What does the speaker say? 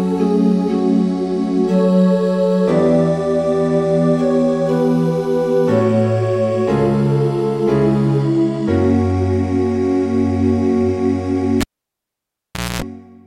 (no speech)